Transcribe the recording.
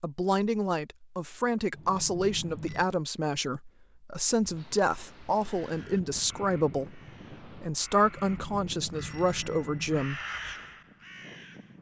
a blinding light, a frantic oscillation of the atom smasher, a sense of death, awful and indescribable, and stark unconsciousness rushed over Jim.